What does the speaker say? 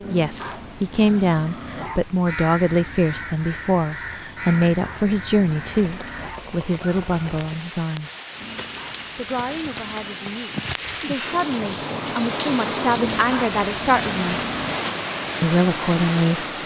Yes, he came down, but more doggedly fierce than before, and made up for his journey too, with his little bundle on his arm. The growling overhead was unique, so suddenly, and with so much savage anger that it startled me. Will accordingly